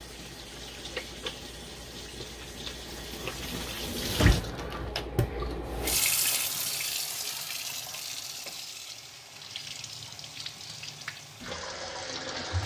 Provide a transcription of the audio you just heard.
(no speech)